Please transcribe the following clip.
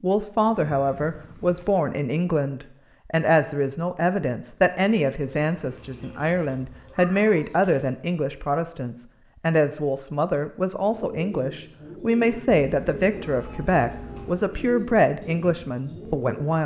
Wolfe's father, however, was born in England, and as there is no evidence that any of his ancestors in Ireland had married other than English Protestants, and as Wolfe's mother was also English, we may say that the victor of Quebec was a pure-bred Englishman who went wild.